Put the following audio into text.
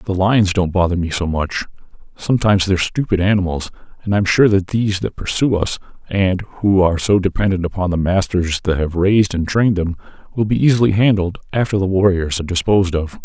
The lions don't bother me so much. Sometimes they're stupid animals, and I'm sure that these that pursue us, and who are so dependent upon the masters that have raised and trained them, will be easily handled after the warriors are disposed of.